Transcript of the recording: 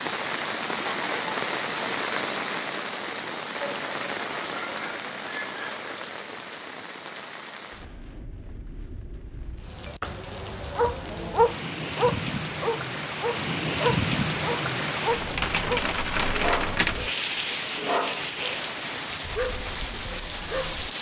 (no speech)